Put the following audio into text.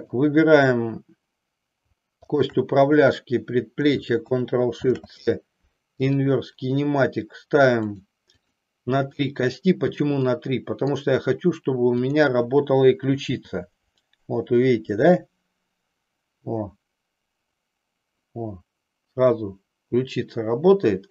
Выбираем кость управляшки, предплечье, Ctrl-Shift-C, Inverse Kinematic, ставим на 3 кости. Почему на 3? Потому что я хочу, чтобы у меня работала и ключица. Вот вы видите, да? О, сразу ключица работает.